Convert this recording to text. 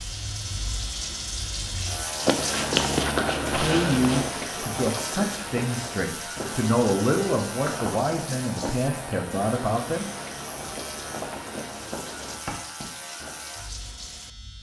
To get such things straight, to know a little of what the wise men of the past have thought about them,